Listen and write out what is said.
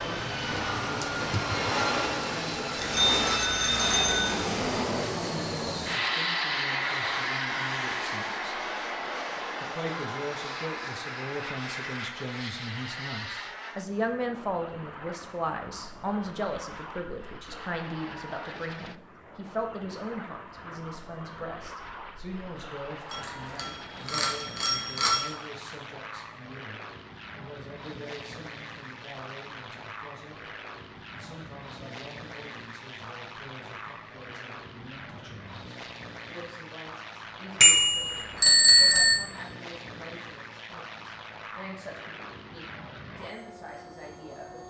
The Quakers were also built the severe offence against Jones and his house. As the young man followed him with wistful eyes, almost jealous of the privilege which his kind deed was about to bring him, he felt that his own heart was in his friend's breast. Seymour's grave is memorial of the noblest subjects in Europe. He goes every day singing from the gallery into the closet, and sometimes has long audiences while peers are captivated in the antechambers. Looks and glances, easily interpreted, or by some affirmation motion of his tones, and in such people would be, to emphasize his idea of the